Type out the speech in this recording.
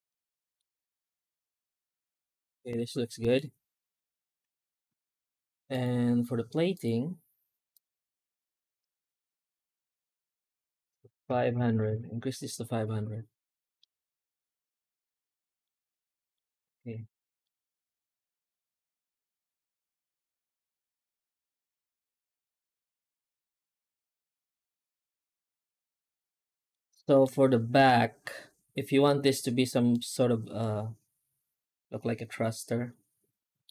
Okay, this looks good. And for the plating, 500. Increase this to 500. Okay. So for the back, if you want this to be some sort of look like a thruster,